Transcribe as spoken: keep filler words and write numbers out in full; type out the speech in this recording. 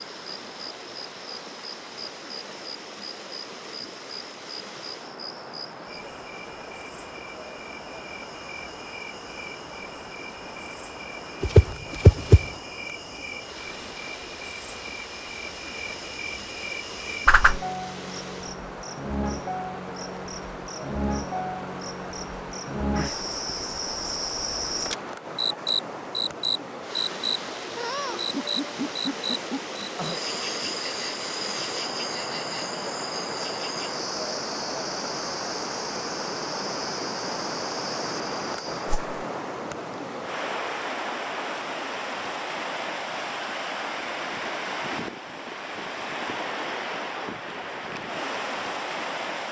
(no speech)